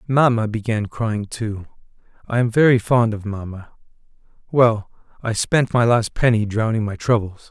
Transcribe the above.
Mama began crying too. I am very fond of Mama. Well, I spent my last penny drowning my troubles.